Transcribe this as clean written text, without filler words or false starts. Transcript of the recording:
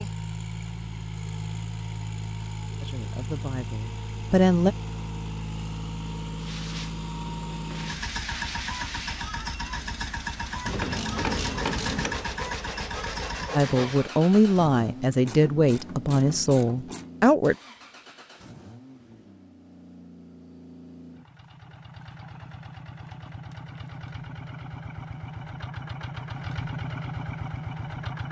of the Bible, but unless the Bible would only lie as a dead weight upon his soul. Outward